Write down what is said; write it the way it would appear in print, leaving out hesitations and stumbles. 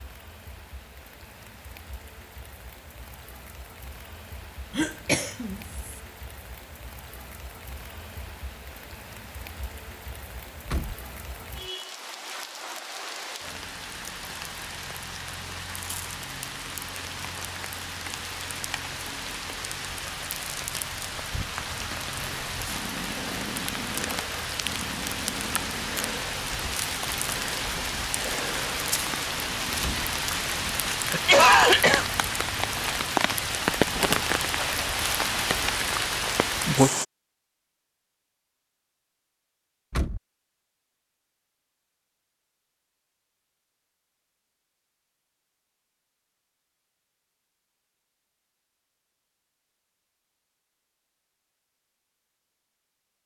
What?